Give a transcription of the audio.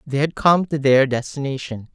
They had come to their destination.